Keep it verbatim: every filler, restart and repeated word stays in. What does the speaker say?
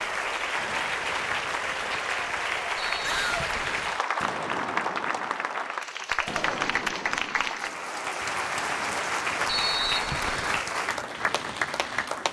(no speech)